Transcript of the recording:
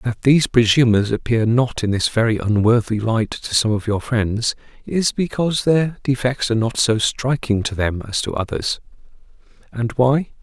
That these presumers appear not in this very unworthy light to some of your friends is because their defects are not so striking to them as to others. And why?